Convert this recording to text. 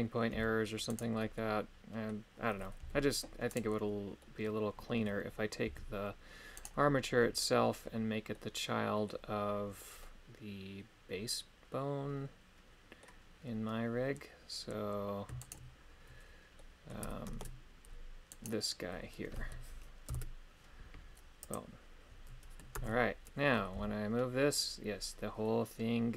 point errors or something like that, and I don't know. I think it would be a little cleaner if I take the armature itself and make it the child of the base bone in my rig. So this guy here, bone. All right, now when I move this, yes, the whole thing